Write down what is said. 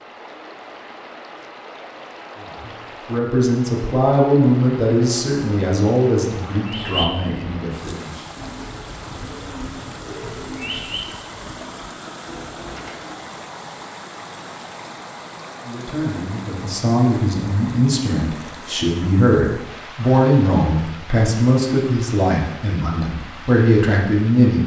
represents a pliable movement that is certainly as old as the Greek drama in Lifford. Returning that the song of his own instrument should be heard. Born in Rome, passed most of his life in London, where he attracted many